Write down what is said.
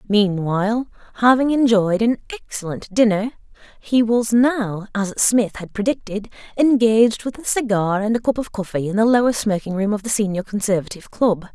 Meanwhile, having enjoyed an excellent dinner, he was now, as Smith had predicted, engaged with a cigar and a cup of coffee in the lower smoking room of the Senior Conservative Club.